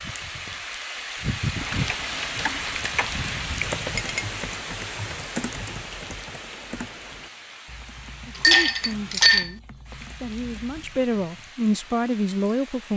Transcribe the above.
It is going to see that he was much better off, in spite of his loyal performance.